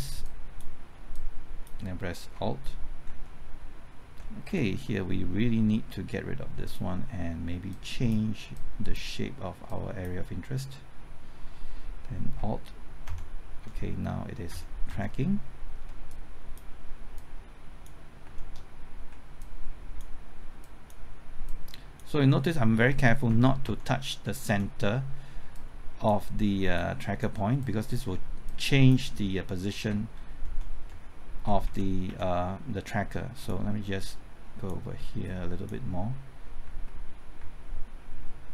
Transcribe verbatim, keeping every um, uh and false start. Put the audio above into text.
then press Alt. Okay, here we really need to get rid of this one and maybe change the shape of our area of interest. Then Alt. Okay, now it is tracking. So you notice I'm very careful not to touch the center of the uh, tracker point, because this will change the uh, position of the uh, the tracker. So let me just go over here a little bit more.